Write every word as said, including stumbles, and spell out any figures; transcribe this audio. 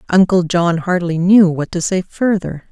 Uncle John hardly knew what to say further.